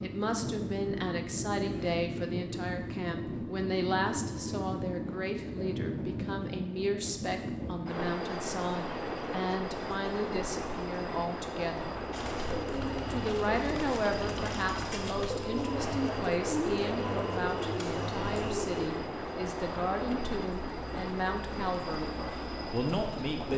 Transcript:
It must have been an exciting day for the entire camp when they last saw their great leader become a mere speck on the mountain side and finally disappear altogether. To the writer, however, perhaps the most interesting place in or about the entire city is the Garden Tomb and Mount Calvary. Will not meet